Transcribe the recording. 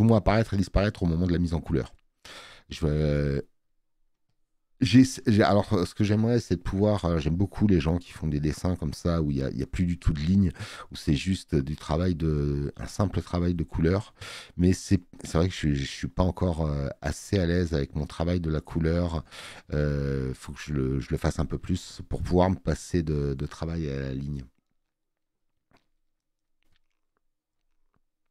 mot apparaître et disparaître au moment de la mise en couleur. Alors, ce que j'aimerais, c'est de pouvoir... j'aime beaucoup les gens qui font des dessins comme ça, où il n'y a plus du tout de lignes, où c'est juste un simple travail de couleur. Mais c'est vrai que je ne suis pas encore assez à l'aise avec mon travail de la couleur. Faut que je le fasse un peu plus pour pouvoir me passer de travail à la ligne.